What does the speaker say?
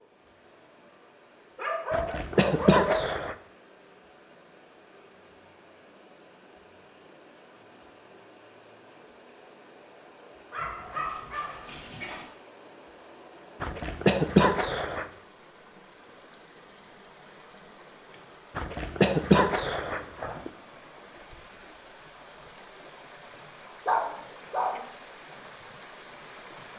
(no speech)